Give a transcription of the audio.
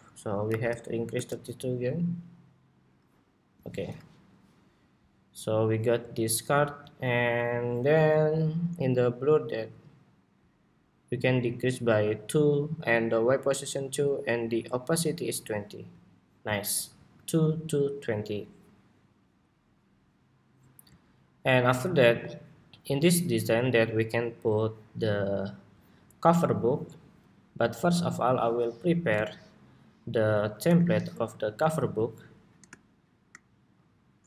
So we have to increase 32 again. Okay, so we got this card, and then in the blue deck we can decrease by 2, and the white position 2, and the opacity is 20. Nice, 2 to 20. And after that, in this design that we can put the cover book, but first of all I will prepare the template of the cover book.